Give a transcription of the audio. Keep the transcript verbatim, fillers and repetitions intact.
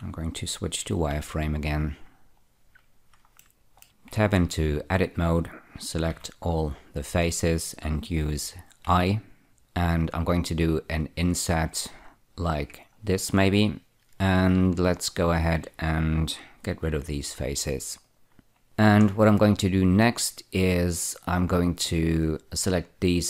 I'm going to switch to wireframe again. Tab into edit mode, select all the faces and use I. And I'm going to do an inset like this maybe. And let's go ahead and get rid of these faces. And what I'm going to do next is I'm going to select these